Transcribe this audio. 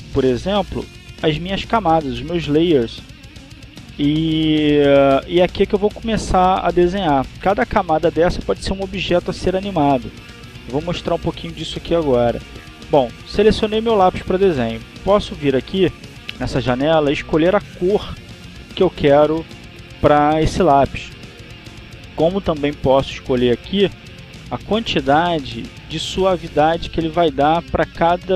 por exemplo, as minhas camadas, os meus layers. E aqui é que eu vou começar a desenhar. Cada camada dessa pode ser um objeto a ser animado. Eu vou mostrar um pouquinho disso aqui agora. Bom, selecionei meu lápis para desenho. Posso vir aqui nessa janela e escolher a cor que eu quero para esse lápis. Como também posso escolher aqui a quantidade de suavidade que ele vai dar para cada